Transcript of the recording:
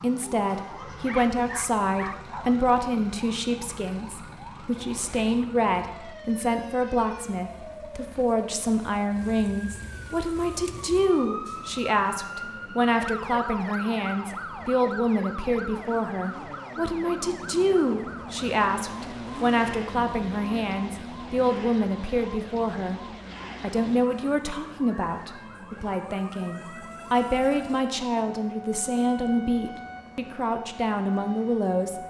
Instead, he went outside and brought in 2 sheepskins, which he stained red and sent for a blacksmith to forge some iron rings. "What am I to do?" she asked, when after clapping her hands, the old woman appeared before her. "What am I to do?" she asked, when after clapping her hands, the old woman appeared before her. "I don't know what you are talking about," replied Thanking. "I buried my child under the sand on the beach." She crouched down among the willows